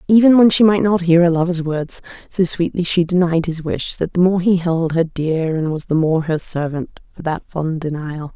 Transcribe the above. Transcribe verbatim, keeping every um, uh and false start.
even when she might not hear her lover's words, so sweetly she denied his wish, that the more he held her dear, and was the more her servant, for that fond denial.